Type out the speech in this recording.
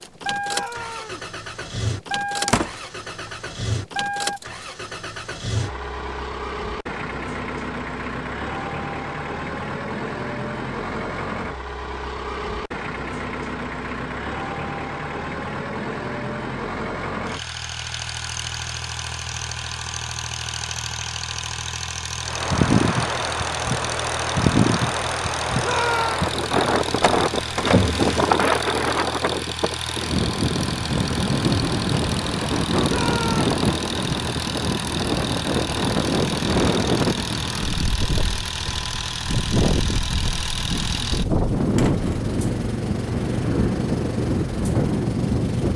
(no speech)